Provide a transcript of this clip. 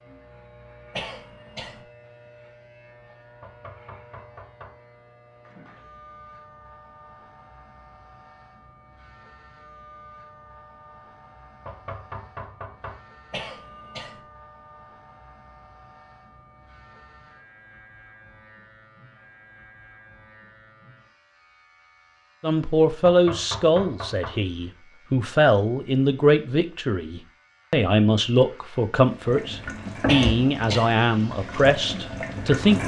Some poor fellow's skull, said he, who fell in the great victory. I must look for comfort, being as I am oppressed, to think